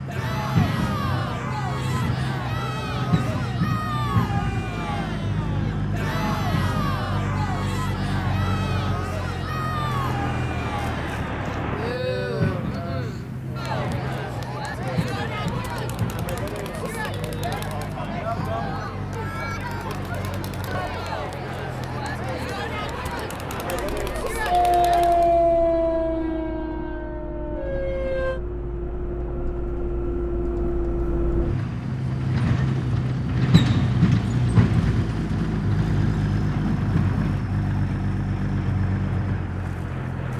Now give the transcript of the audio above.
(no speech)